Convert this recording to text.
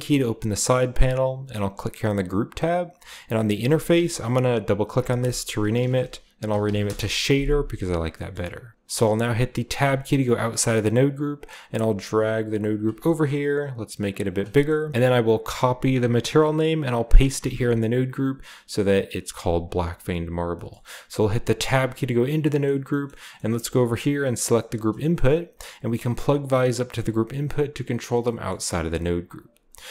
key to open the side panel, and I'll click here on the group tab. And on the interface, I'm gonna double click on this to rename it, and I'll rename it to shader because I like that better. So I'll now hit the tab key to go outside of the node group, and I'll drag the node group over here. Let's make it a bit bigger. And then I will copy the material name and I'll paste it here in the node group so that it's called black veined marble. So I'll hit the tab key to go into the node group, and let's go over here and select the group input, and we can plug Vise up to the group input to control them outside of the node group.